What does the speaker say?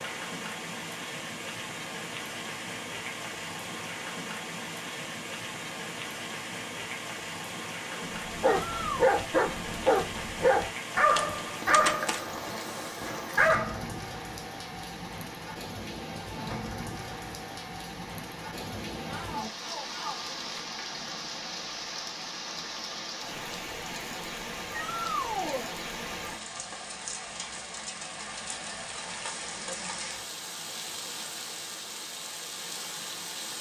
(no speech)